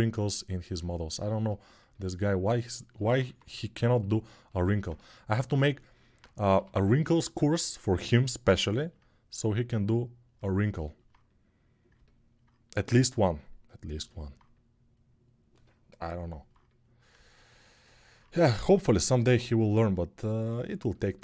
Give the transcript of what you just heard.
wrinkles in his models. I don't know this guy, why he cannot do a wrinkle. I have to make a wrinkles course for him specially, so he can do a wrinkle. At least one. I don't know. Yeah, hopefully someday he will learn, but it will take